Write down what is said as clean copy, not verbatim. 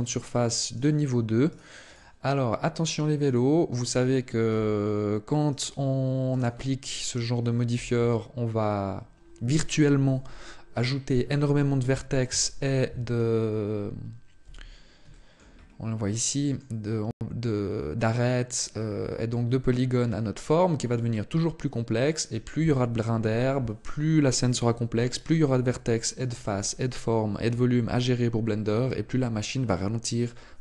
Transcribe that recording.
surface de niveau 2. Alors attention les vélos, vous savez que quand on applique ce genre de modifieur, on va virtuellement ajouter énormément de vertex et de, on le voit ici, d'arêtes et donc de polygones à notre forme qui va devenir toujours plus complexe, et plus il y aura de brins d'herbe, plus la scène sera complexe, plus il y aura de vertex et de face et de forme et de volume à gérer pour Blender, et plus la machine va ralentir